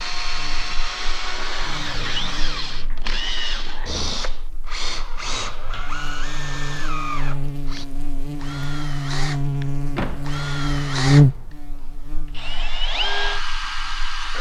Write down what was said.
(no speech)